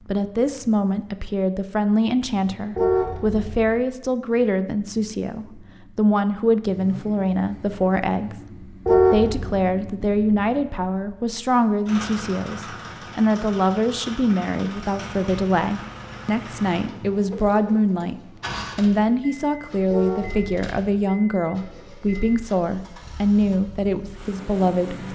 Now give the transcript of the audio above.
But at this moment appeared the friendly enchanter, with a fairy still greater than Soussio, the one who had given Florina the 4 eggs. They declared that their united power was stronger than Soussio's, and that the lovers should be married without further delay. Next night it was broad moonlight, and then he saw clearly the figure of a young girl, weeping sore, and knew that it was his beloved